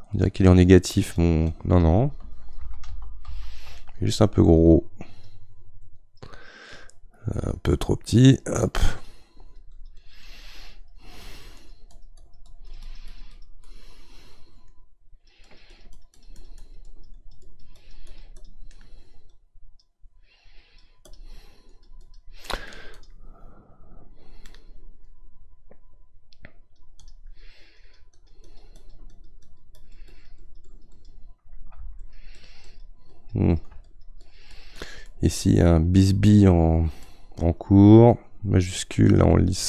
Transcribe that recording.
On dirait qu'il est en négatif. Bon, non. Il est juste un peu gros. Un peu trop petit. Hop. Ici, un bisbille en cours, majuscule, là on lisse